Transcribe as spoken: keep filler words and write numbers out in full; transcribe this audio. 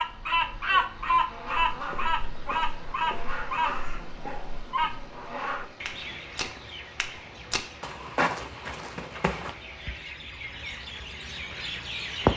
(no speech)